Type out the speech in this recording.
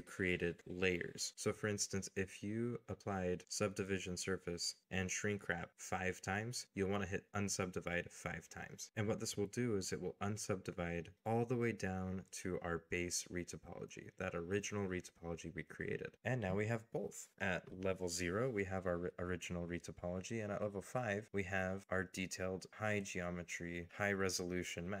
created layers. So for instance, if you applied subdivision surface and shrink wrap 5 times, you'll want to hit unsubdivide 5 times. And what this will do is it will unsubdivide all the way down to our base retopology, that original retopology we created. And now we have both. At level 0, we have our original retopology, and at level 5, we have our detailed high geometry, high resolution map.